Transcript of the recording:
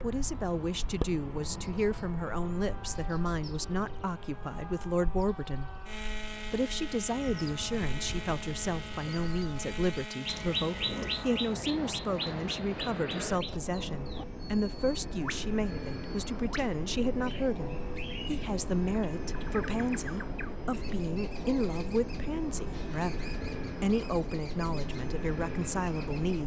What Isabel wished to do was to hear from her own lips that her mind was not occupied with Lord Warburton. But if she desired the assurance, she felt herself by no means at liberty to provoke it. He had no sooner spoken than she recovered her self-possession, and the first use she made of it was to pretend she had not heard him. "He has the merit, for Pansy, of being in love with Pansy." Rather, any open acknowledgment of irreconcilable needs